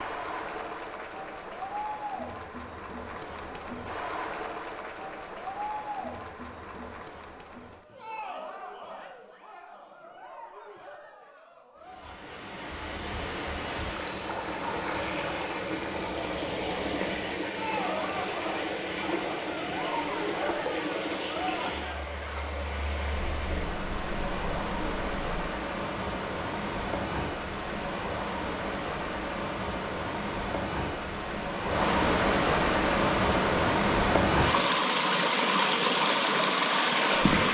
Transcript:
(no speech)